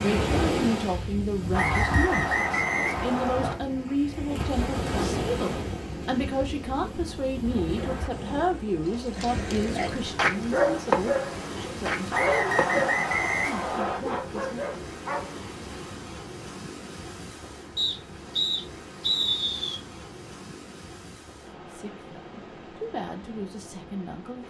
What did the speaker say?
Even talking the raddest nonsense in the most unreasonable temper conceivable. And because she can't persuade me to accept her views of what is Christian and sensible, she threatens to Sick fellow. Too bad to lose a second uncle